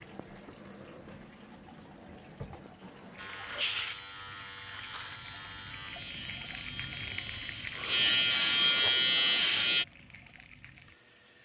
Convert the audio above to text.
(no speech)